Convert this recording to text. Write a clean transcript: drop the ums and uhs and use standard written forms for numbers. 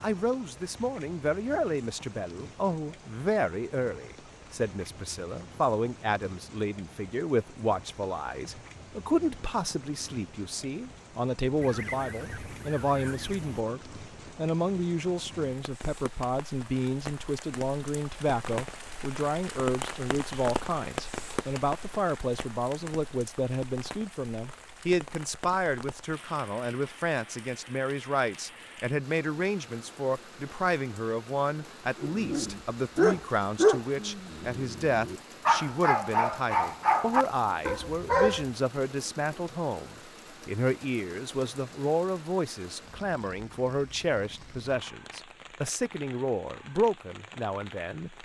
"I rose this morning very early, Mr. Bellew. Oh, very early," said Miss Priscilla, following Adam's laden figure with watchful eyes. "Couldn't possibly sleep, you see." On the table was a Bible, and a volume of Swedenborg, and among the usual strings of pepper pods and beans and twisted long green tobacco were drying herbs and roots of all kinds, and about the fireplace were bottles of liquids that had been stewed from them. He had conspired with Tyrconnell and with France against Mary's rights, and had made arrangements for depriving her of one, at least, of the 3 crowns to which, at his death, she would have been entitled. For her eyes were visions of her dismantled home. In her ears was the roar of voices clamoring for her cherished possessions, a sickening roar, broken, now and then,